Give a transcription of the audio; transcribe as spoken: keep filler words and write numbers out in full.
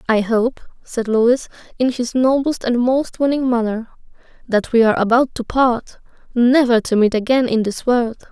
"I hope," said Louis, in his noblest and most winning manner, "that we are about to part, never to meet again in this world."